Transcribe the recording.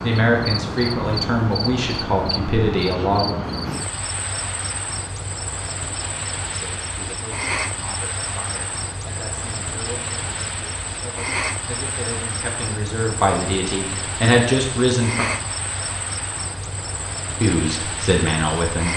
The Americans frequently term what we should call cupidity a logger. As if it had been kept in reserve by the deity and had just risen from... "Use," said Manuel with an